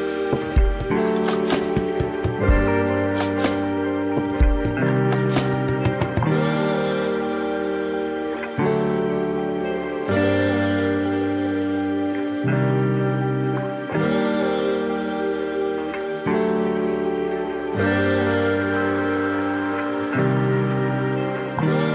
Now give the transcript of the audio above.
(no speech)